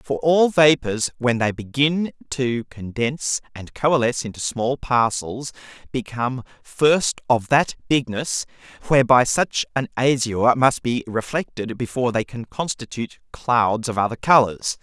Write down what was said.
For all vapours, when they begin to condense and coalesce into small parcels, become first of that bigness, whereby such an azure must be reflected before they can constitute clouds of other colours.